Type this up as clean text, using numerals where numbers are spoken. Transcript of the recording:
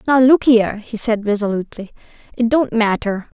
"Now look here," he said resolutely. "It don't matter.